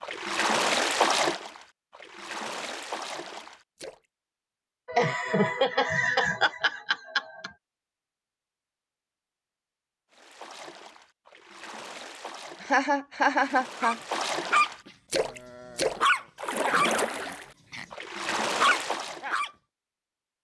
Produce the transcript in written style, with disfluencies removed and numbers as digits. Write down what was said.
Ha ha ha ha ha.